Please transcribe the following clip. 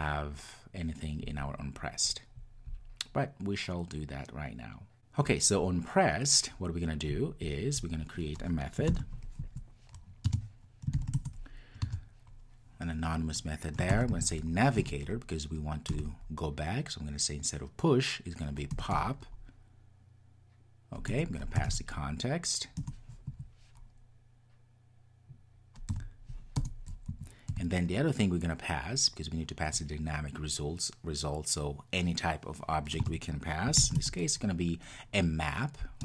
have anything in our onPressed. But we shall do that right now. Okay, so onPressed, what we're going to do is we're going to create a method, an anonymous method there. I'm going to say navigator because we want to go back. So I'm going to say instead of push, it's going to be pop. Okay, I'm going to pass the context. And then the other thing we're going to pass, because we need to pass the dynamic results, so any type of object we can pass. In this case, it's going to be a map.